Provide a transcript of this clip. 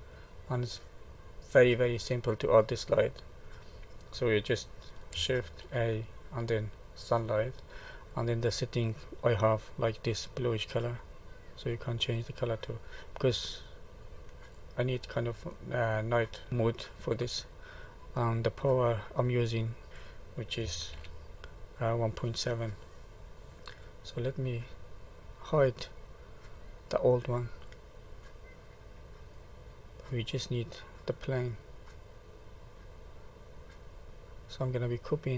and it's very, very simple to add this light. So you just Shift A and then sunlight, and in the setting I have like this bluish color, so you can change the color too, because I need kind of night mode for this. And the power I'm using, which is 1.7. so let me hide the old one. We just need the plane, so I'm gonna be copying